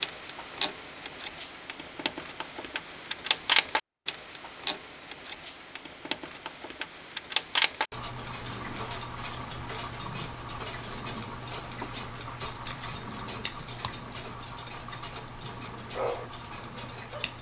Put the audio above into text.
(no speech)